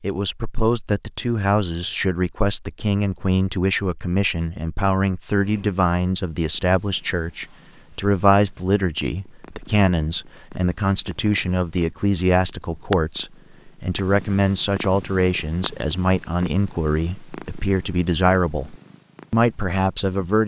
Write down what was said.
it was proposed that the two houses should request the king and queen to issue a commission empowering 30 divines of the established church to revise the liturgy, the canons, and the constitution of the ecclesiastical courts, and to recommend such alterations as might on inquiry appear to be desirable. Might perhaps have averted